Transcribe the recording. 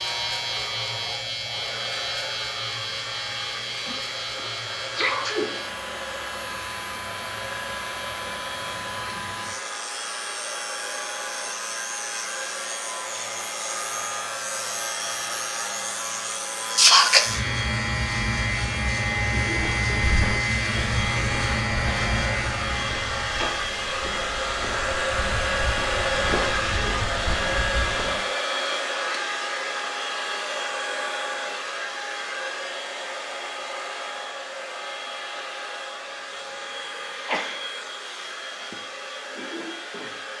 (no speech)